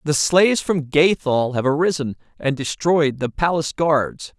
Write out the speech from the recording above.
The slaves from Gathol have arisen and destroyed the palace guards.